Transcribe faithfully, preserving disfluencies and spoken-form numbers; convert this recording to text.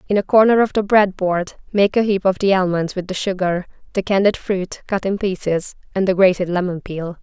In a corner of the breadboard, make a heap of the almonds with the sugar, the candied fruit cut in pieces, and the grated lemon peel.